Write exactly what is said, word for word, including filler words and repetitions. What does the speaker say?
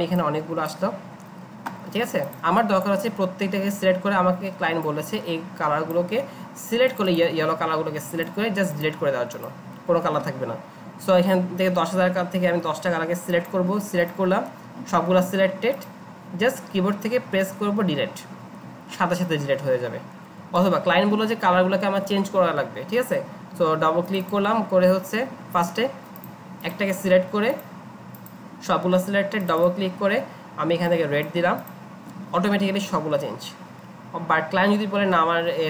এখানে অনেকগুলো আসলো, ঠিক আছে। আমার দরকার আছে প্রত্যেকটাকে সিলেক্ট করে, আমাকে ক্লায়েন্ট বলেছে এই কালারগুলোকে সিলেক্ট করে, ইয়েলো কালারগুলোকে সিলেক্ট করে জাস্ট ডিলিট করে দেওয়ার জন্য, কোনো কালার থাকবে না। সো এখান থেকে দশ হাজার থেকে আমি দশটা কালারকে সিলেক্ট করব, সিলেক্ট করলাম, সবগুলো সিলেক্টেড, জাস্ট কিবোর্ড থেকে প্রেস করব ডিলিট, সাথে সাথে ডিলিট হয়ে যাবে। অথবা ক্লায়েন্ট বললো যে কালারগুলোকে আমার চেঞ্জ করা লাগবে, ঠিক আছে। সো ডাবল ক্লিক করলাম, করে হচ্ছে ফার্স্টে একটাকে সিলেক্ট করে সবগুলো সিলেক্টেড, ডাবল ক্লিক করে আমি এখান থেকে রেড দিলাম, অটোমেটিক্যালি সবগুলো চেঞ্জ। বাট ক্লায়েন্ট যদি বলে না আমার